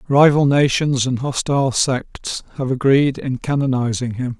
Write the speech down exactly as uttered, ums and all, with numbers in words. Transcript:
Rival nations and hostile sects have agreed in canonizing him.